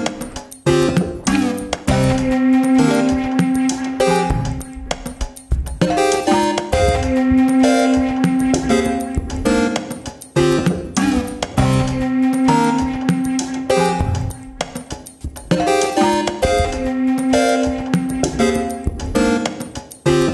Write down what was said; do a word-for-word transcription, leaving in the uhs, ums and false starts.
(no speech)